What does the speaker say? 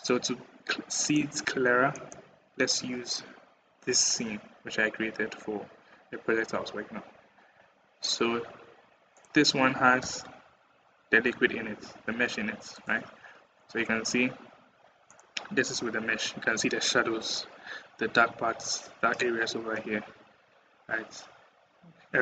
So to see it clearer, let's use this scene which I created for the project I was working on. So this one has the liquid in it, the mesh in it, right? So you can see this is with the mesh. You can see the shadows, the dark parts, dark areas over here, right?